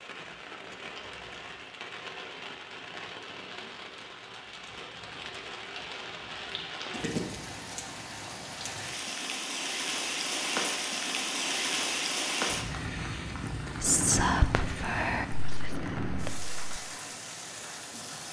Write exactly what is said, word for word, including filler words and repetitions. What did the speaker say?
Subversive.